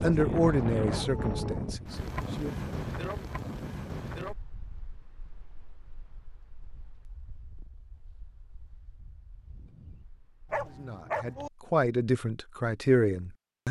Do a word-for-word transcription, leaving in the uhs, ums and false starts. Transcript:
under ordinary circumstances. Not had quite a different criterion.